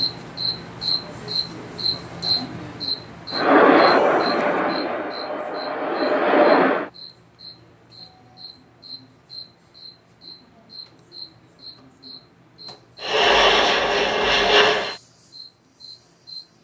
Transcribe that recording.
(no speech)